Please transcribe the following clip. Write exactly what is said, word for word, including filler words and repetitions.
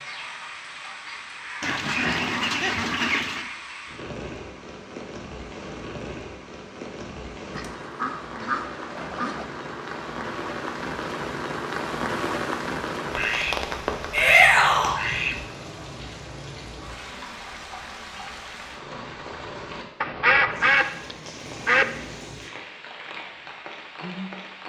(no speech)